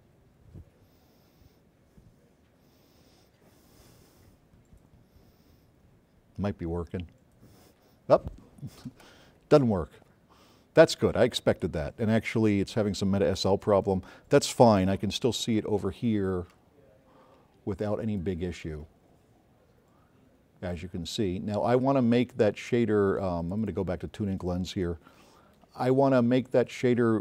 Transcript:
Might be working. Oh, doesn't work. That's good. I expected that. And actually, it's having some Meta-SL problem. That's fine. I can still see it over here without any big issue, as you can see. Now, I want to make that shader, I'm going to go back to Toon Ink Lens here. I want to make that shader